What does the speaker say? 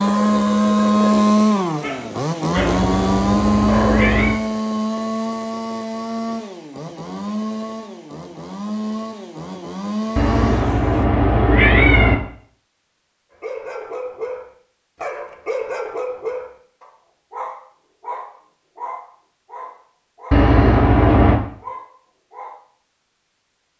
(no speech)